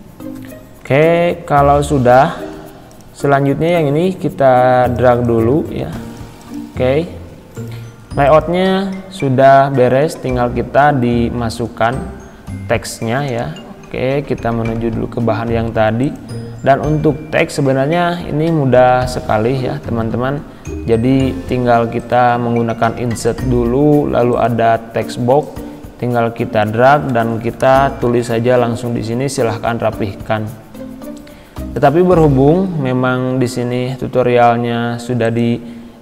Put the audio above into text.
Oke, kalau sudah, selanjutnya yang ini kita drag dulu ya. Oke, layoutnya sudah beres, tinggal kita dimasukkan teksnya ya. Oke, kita menuju dulu ke bahan yang tadi. Dan untuk teks sebenarnya ini mudah sekali ya teman-teman. Jadi tinggal kita menggunakan insert dulu, lalu ada text box, tinggal kita drag dan kita tulis saja langsung di sini, silahkan rapihkan. Tetapi berhubung memang di sini tutorialnya sudah